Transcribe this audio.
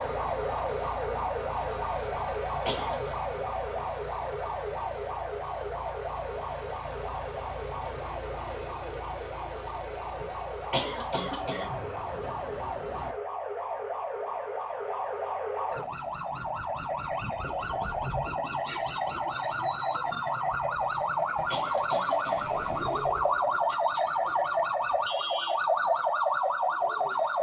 (no speech)